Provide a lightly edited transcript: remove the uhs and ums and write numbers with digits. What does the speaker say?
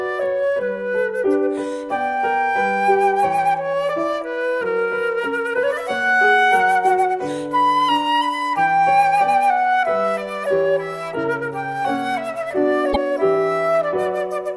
(no speech)